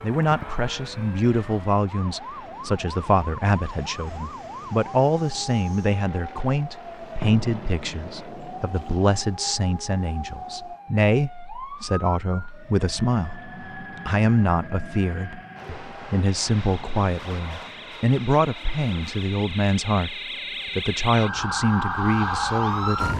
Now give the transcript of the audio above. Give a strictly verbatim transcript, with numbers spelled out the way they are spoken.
They were not precious and beautiful volumes, such as the Father Abbot had showed him, but all the same they had their quaint, painted pictures of the blessed saints and angels. "Nay," said Otto, with a smile, "I am not afeard," in his simple, quiet way, and it brought a pang to the old man's heart that the child should seem to grieve so little